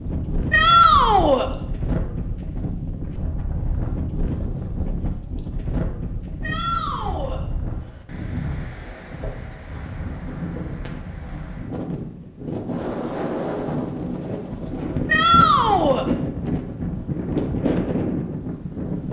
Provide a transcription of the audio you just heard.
No! No! No!